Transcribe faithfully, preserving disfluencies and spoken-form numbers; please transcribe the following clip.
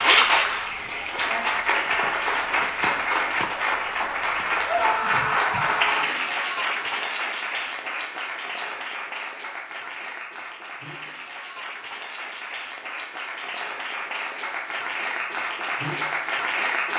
(no speech)